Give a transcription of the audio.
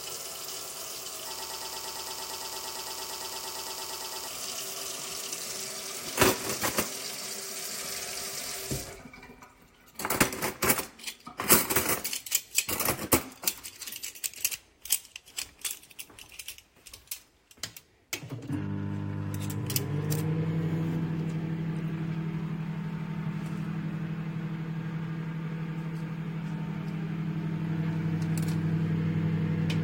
(no speech)